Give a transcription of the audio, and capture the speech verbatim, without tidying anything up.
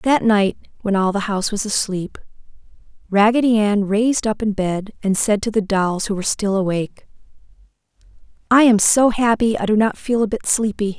That night, when all the house was asleep, Raggedy Ann raised up in bed and said to the dolls who were still awake, "I am so happy I do not feel a bit sleepy."